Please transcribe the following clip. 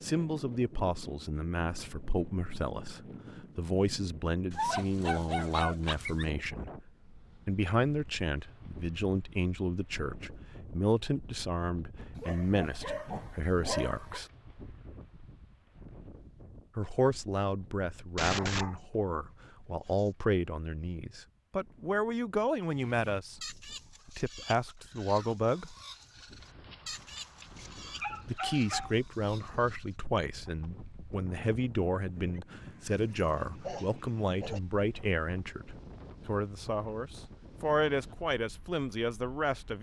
Symbols of the Apostles in the Mass for Pope Marcellus. The voices blended, singing along loud in affirmation. And behind their chant, the vigilant angel of the Church, militant, disarmed, and menaced her heresiarchs. Her hoarse, loud breath rattling in horror, while all prayed on their knees. "But where were you going when you met us?" Tip asked the Wogglebug. The key scraped round harshly twice, and when the heavy door had been set ajar, welcome light and bright air entered. "Retorted the Sawhorse, "for it is quite as flimsy as the rest of